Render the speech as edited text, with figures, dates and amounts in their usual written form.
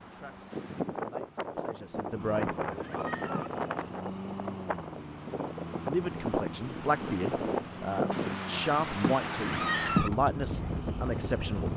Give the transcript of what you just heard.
trucks, lights and pleasures of debris. Livid complexion, black beard, sharp white teeth, the lightness unexceptionable.